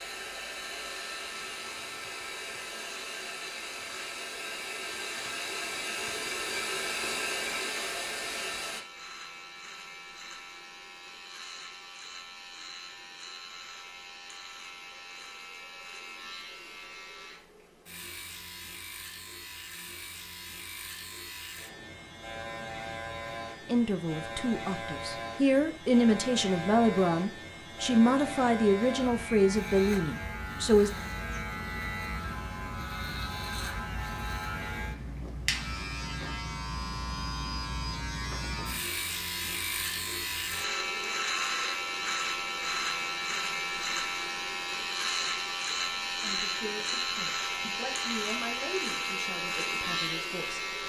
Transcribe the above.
Interval of 2 octaves. Here, in imitation of Malibran, she modified the original phrase of Bellini, so as "Let me and my lady," he shouted at the top of his voice.